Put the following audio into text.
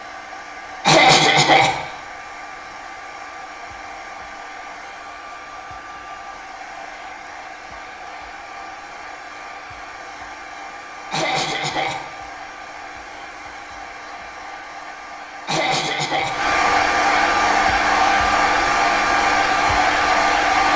(no speech)